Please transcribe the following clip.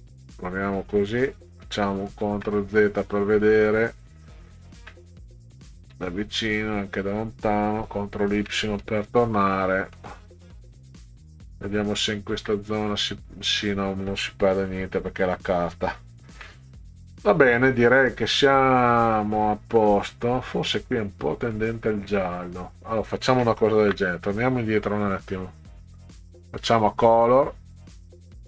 Proviamo così, facciamo CTRL Z per vedere da vicino, anche da lontano, CTRL Y per tornare. Vediamo se in questa zona non si perde niente perché è la carta. Va bene, direi che siamo a posto. Forse qui è un po' tendente al giallo. Allora facciamo una cosa del genere, torniamo indietro un attimo, facciamo color,